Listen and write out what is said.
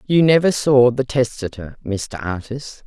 You never saw the testator, Mr. Artis.